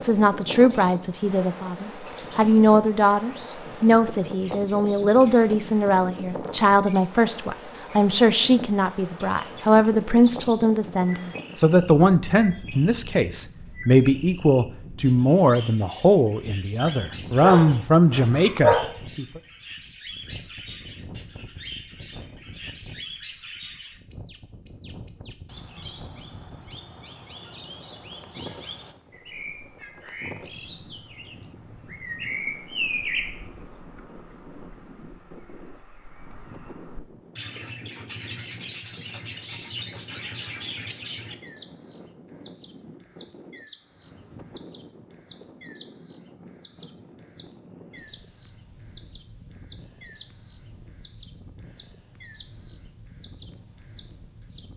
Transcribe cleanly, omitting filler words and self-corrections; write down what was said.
"This is not the true bride," said he to the father. "Have you no other daughters?" "No," said he, "there is only a little dirty Cinderella here, the child of my first wife. I am sure she cannot be the bride." However, the prince told him to send her. So that the 1/10 in this case may be equal to more than the whole in the other. Rum from Jamaica.